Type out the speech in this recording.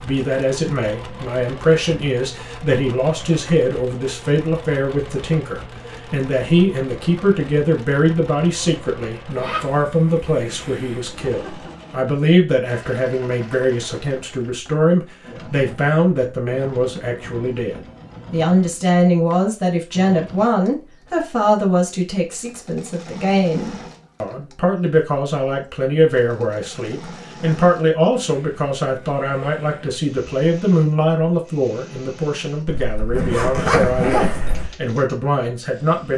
Be that as it may, my impression is that he lost his head over this fatal affair with the tinker, and that he and the keeper together buried the body secretly, not far from the place where he was killed. I believe that after having made various attempts to restore him, they found that the man was actually dead. The understanding was that if Janet won, her father was to take 6pence of the gain. Partly because I like plenty of air where I sleep, and partly also because I thought I might like to see the play of the moonlight on the floor in the portion of the gallery beyond where I lay, and where the blinds had not been